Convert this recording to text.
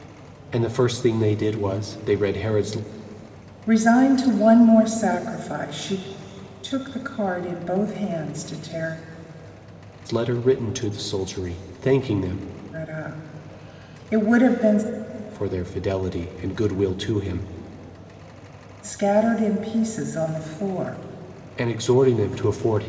And the first thing they did was, they read Herod's... Resigned to one more sacrifice, she took the card in both hands to tear... letter written to the soldiery, thanking them. It would have been... for their fidelity and goodwill to him. Scattered in pieces on the floor. And exhorting them to afford